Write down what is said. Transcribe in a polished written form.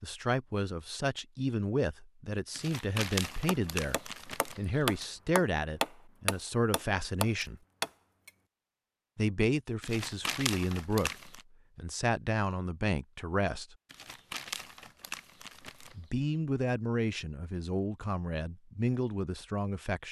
The stripe was of such even width that it seemed to have been painted there, and Harry stared at it in a sort of fascination. They bathed their faces freely in the brook and sat down on the bank to rest. Beamed with admiration of his old comrade, mingled with a strong affection.